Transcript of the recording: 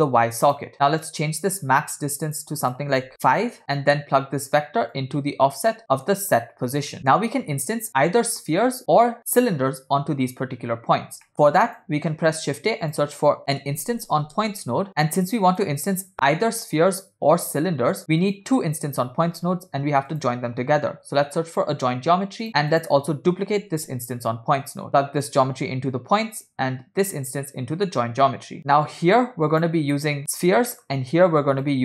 the Y socket. Now let's change this max distance to something like 5 and then plug this vector into the offset of the set position. Now we can instance either spheres or cylinders onto these particular points. For that, we can press Shift A and search for an instance on points node. And since we want to instance either spheres or cylinders, we need 2 instance on points nodes and we have to join them together. So let's search for a join geometry and let's also duplicate this instance on points node. Plug this geometry into the points and this instance into the join geometry. Now here we're going to be using spheres and here we're going to be